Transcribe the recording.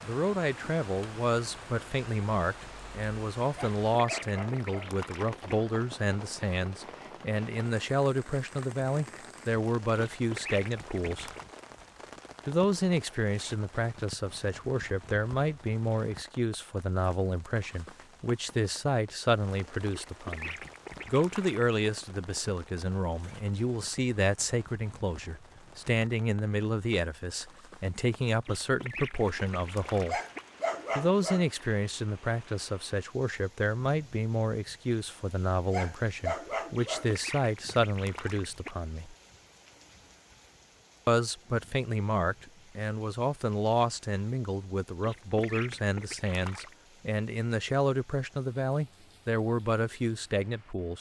The road I traveled was but faintly marked, and was often lost and mingled with the rough boulders and the sands, and in the shallow depression of the valley, there were but a few stagnant pools. To those inexperienced in the practice of such worship, there might be more excuse for the novel impression which this sight suddenly produced upon me. Go to the earliest of the basilicas in Rome, and you will see that sacred enclosure, standing in the middle of the edifice, and taking up a certain proportion of the whole. To those inexperienced in the practice of such worship, there might be more excuse for the novel impression which this sight suddenly produced upon me. It was but faintly marked, and was often lost and mingled with the rough boulders and the sands, and in the shallow depression of the valley, there were but a few stagnant pools.